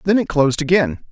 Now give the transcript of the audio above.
Then it closed again.